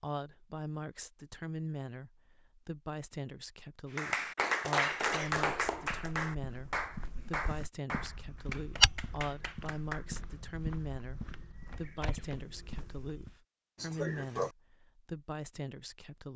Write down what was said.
awed by Mark's determined manner. The bystanders kept aloof. Awed by Mark's determined manner. The bystanders kept aloof. Awed by Mark's determined manner. The bystanders kept aloof. Determined manner. The bystanders kept aloof.